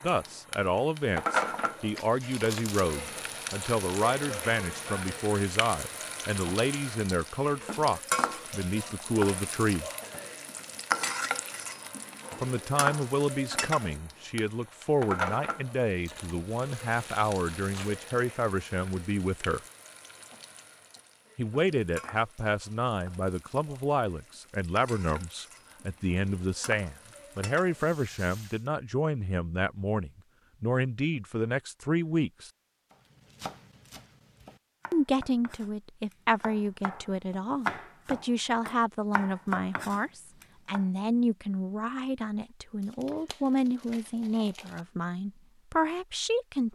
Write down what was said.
Thus, at all events, he argued as he rode, until the riders vanished from before his eye, and the ladies in their colored frocks beneath the cool of the tree. From the time of Willoughby's coming, she had looked forward night and day to the 1/2 hour during which Harry Feversham would be with her. He waited at 9:30 by the clump of lilacs and laburnums at the end of the sand. But Harry Feversham did not join him that morning, nor indeed for the next 3 weeks. I'm getting to it, if ever you get to it at all. But you shall have the loan of my horse, and then you can ride on it to an old woman who is a neighbor of mine. Perhaps she can